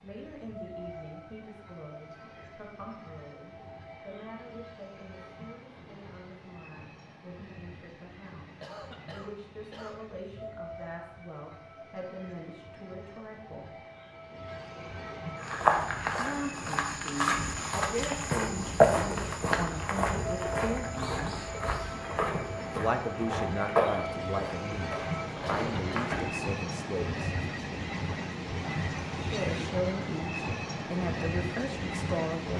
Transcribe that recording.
Later in the evening, he disclosed, perfunctorily, the matter which had been a serious thing on his mind when he entered the house, in which this revelation of vast wealth had diminished to a trifle. Nonsense, Steve. I dare say you The like of thee should not laugh to the like of me. I am the least of 7 slaves. And at the refreshing stall of the